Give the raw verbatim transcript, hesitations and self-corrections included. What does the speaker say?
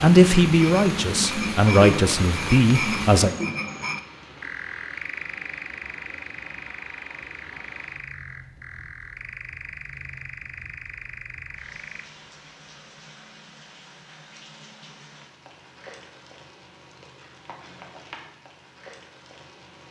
And if he be righteous, and righteousness be as a